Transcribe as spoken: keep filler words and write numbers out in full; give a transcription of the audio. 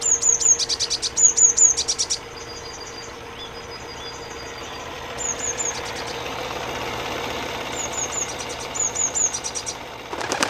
(no speech)